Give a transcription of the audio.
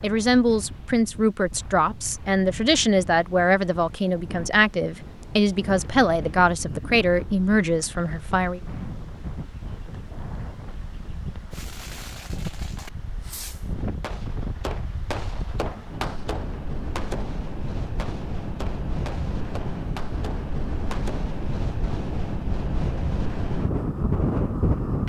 It resembles Prince Rupert's drops, and the tradition is that wherever the volcano becomes active, it is because Pele, the goddess of the crater, emerges from her fiery...